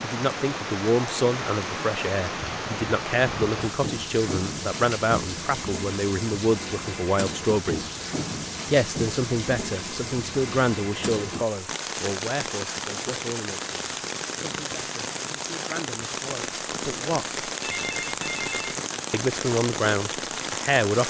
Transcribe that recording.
He did not think of the warm sun and of the fresh air. He did not care for the little cottage children that ran about and prattled when they were in the woods looking for wild strawberries. Yes, then something better, something still grander will surely follow. Or wherefore should they dress ornaments? Something better, something still grander must follow. But what? Glittering on the ground, hair would often